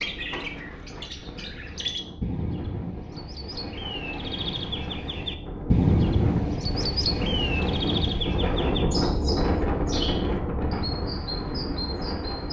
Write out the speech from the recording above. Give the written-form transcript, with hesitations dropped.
(no speech)